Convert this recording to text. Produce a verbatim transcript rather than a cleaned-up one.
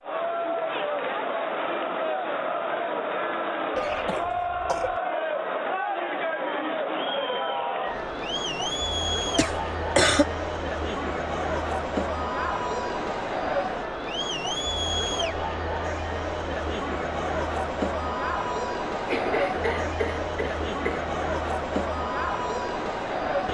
(no speech)